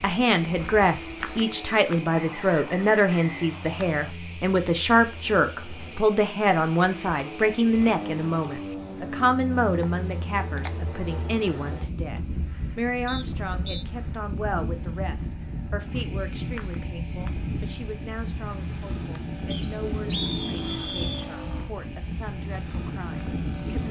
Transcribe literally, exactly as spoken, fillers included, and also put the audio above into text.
A hand had grasped each tightly by the throat, another hand seized the hair, and with a sharp jerk pulled the head on one side, breaking the neck in a moment. A common mode among the Kaffirs of putting anyone to death. Mary Armstrong had kept on well with the rest. Her feet were extremely painful, but she was now strong and hopeful, and no word of complaint escaped her, report of some dreadful crime.